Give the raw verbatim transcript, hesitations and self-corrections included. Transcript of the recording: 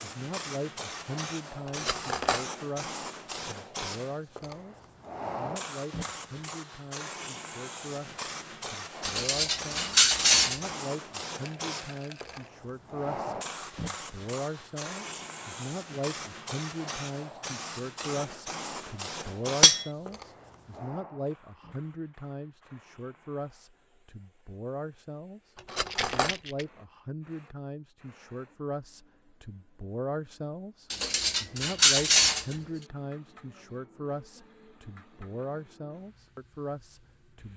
Is not life a hundred times too short for us to adore ourselves? Is not life a hundred times too short for us to adore ourselves? Is not life a hundred times too short for us to adore ourselves? Is not life a hundred times too short for us to adore ourselves? Is not life a hundred times too short for us to bore ourselves? Is not life a hundred times too short for us to bore ourselves? Is not life a hundred times too short for us to bore ourselves? For us to